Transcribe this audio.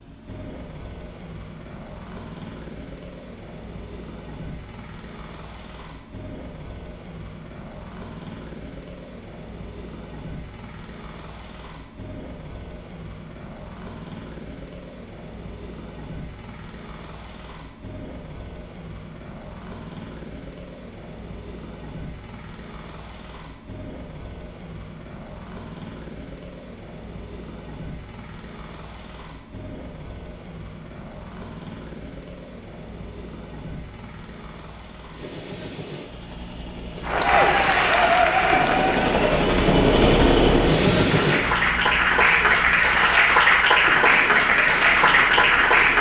(no speech)